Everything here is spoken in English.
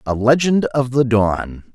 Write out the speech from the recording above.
A Legend of the Dawn.